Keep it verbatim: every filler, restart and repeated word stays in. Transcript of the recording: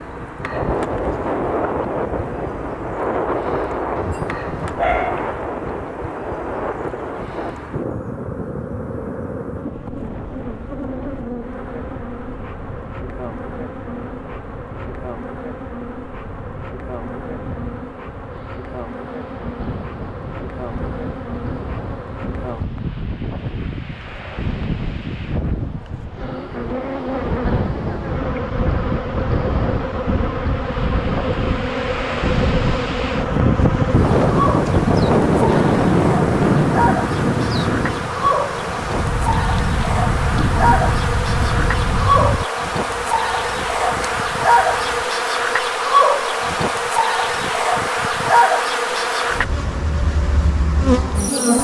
(no speech)